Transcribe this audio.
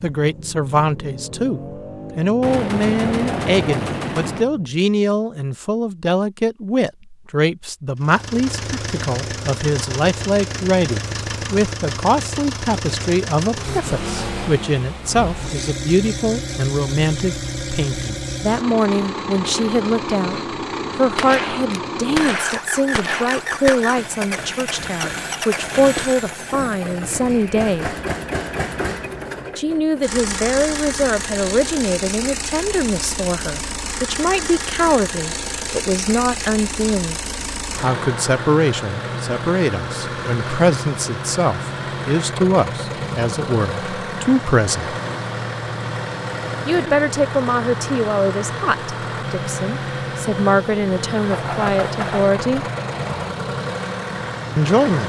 the great Cervantes, too. An old man in agony, but still genial and full of delicate wit, drapes the motley spectacle of his lifelike writings with the costly tapestry of a preface, which in itself is a beautiful and romantic painting. That morning, when she had looked out, her heart had danced at seeing the bright, clear lights on the church tower, which foretold a fine and sunny day. She knew that his very reserve had originated in a tenderness for her, which might be cowardly, but was not unfeeling. How could separation separate us when presence itself is to us, as it were, too present? You had better take Mama her tea while it is hot, Dixon, said Margaret in a tone of quiet authority. Enjoyment